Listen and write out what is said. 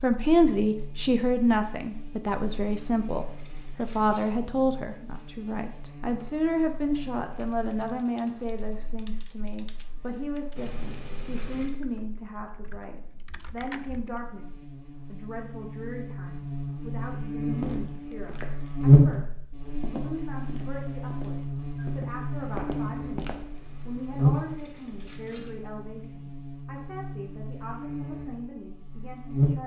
From Pansy, she heard nothing, but that was very simple. Her father had told her not to write. I'd sooner have been shot than let another man say those things to me, but he was different. He seemed to me to have the right. Then came darkness, a dreadful, dreary time, without even moon to cheer us. At first, the moon mounted vertically upward, but after about 5 minutes, when we had already attained a very great elevation, I fancied that the objects on the plain beneath began to be